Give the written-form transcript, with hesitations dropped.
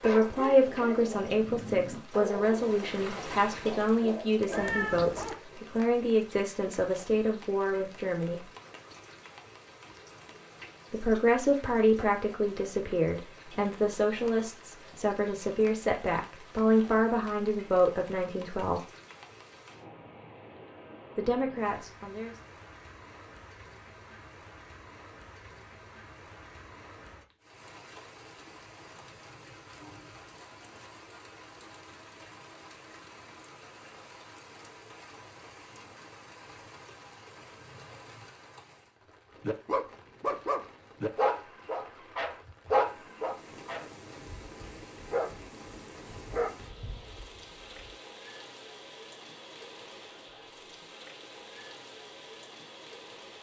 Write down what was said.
the reply of congress on april 6 was a resolution passed with only a few dissenting votes declaring the existence of a state of war with germany. The Progressive Party practically disappeared, and the Socialists suffered a severe setback, falling far behind the vote of 1912. The Democrats, on their